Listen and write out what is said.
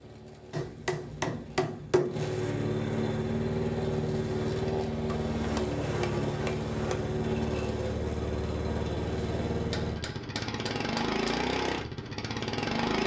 (no speech)